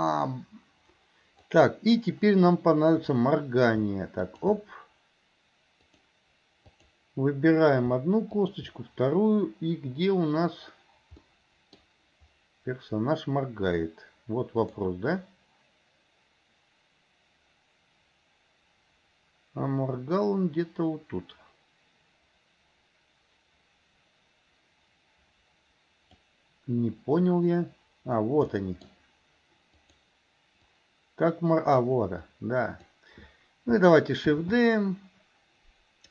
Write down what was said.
Так, и теперь нам понадобится моргание. Так, оп. Выбираем одну косточку, вторую. И где у нас персонаж моргает? Вот вопрос, да? А моргал он где-то вот тут. Не понял я. А, вот они. Как вот, да. Ну и давайте Shift-D.